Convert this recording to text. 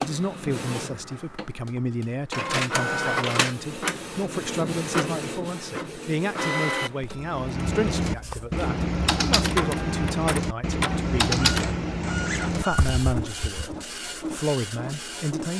He does not feel the necessity for becoming a millionaire to obtain comforts like the unlimited, nor for extravagances like the full asset. Being active most of his waking hours, and stringently active at that, he must feel often too tired at night to read anything. A fat man manages the world. A florid man entertains